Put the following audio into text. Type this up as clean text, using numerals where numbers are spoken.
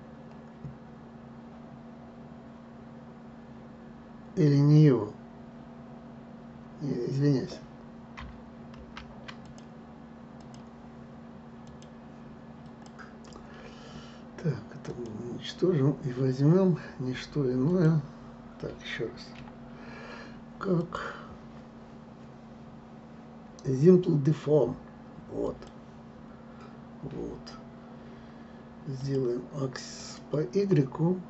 Или не его? Извиняюсь. Так, это мы уничтожим и возьмем не что иное. Так, еще раз. Как Simple Deform. Вот. Вот. Сделаем аксис по Y.